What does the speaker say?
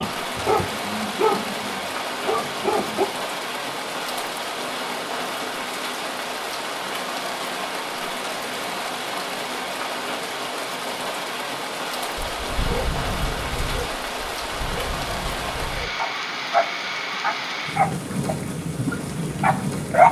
(no speech)